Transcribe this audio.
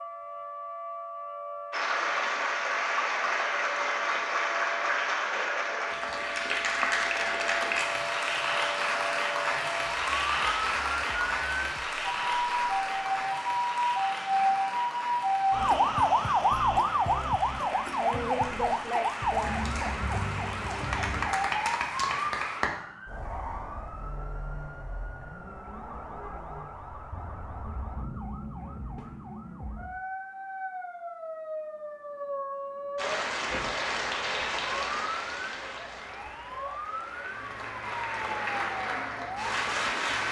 (no speech)